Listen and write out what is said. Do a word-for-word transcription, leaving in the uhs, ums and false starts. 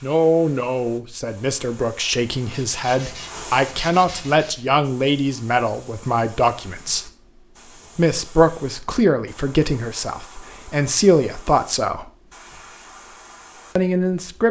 "No, no," said Mister Brooks, shaking his head. "I cannot let young ladies meddle with my documents." Miss Brooke was clearly forgetting herself, and Celia thought so.